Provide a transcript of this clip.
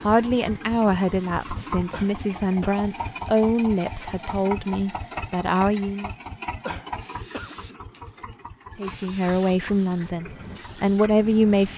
Hardly an hour had elapsed since Mrs. Van Brandt's own lips had told me that our union, taking her away from London, and whatever you may